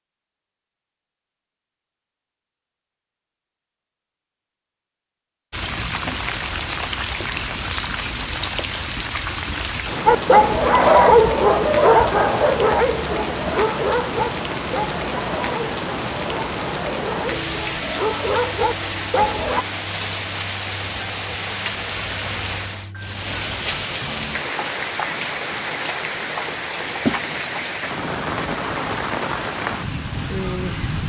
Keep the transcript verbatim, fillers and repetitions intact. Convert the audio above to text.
mm